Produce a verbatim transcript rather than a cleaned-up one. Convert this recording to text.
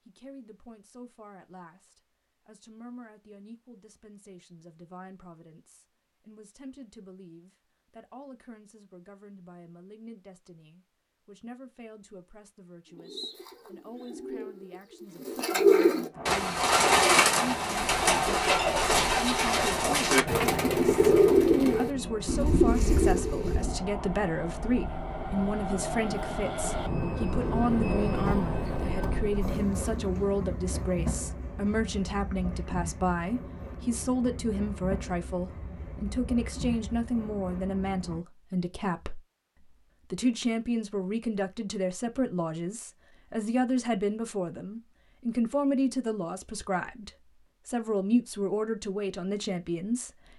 He carried the point so far at last as to murmur at the unequal dispensations of divine providence, and was tempted to believe that all occurrences were governed by a malignant destiny, which never failed to oppress the virtuous, and always crowned the actions of Others were so far successful as to get the better of three. In one of his frantic fits, he put on the green armor that had created him such a world of disgrace. A merchant happening to pass by, he sold it to him for a trifle, and took in exchange nothing more than a mantle and a cap. The two champions were reconducted to their separate lodges, as the others had been before them, in conformity to the laws prescribed. Several mutes were ordered to wait on the champions,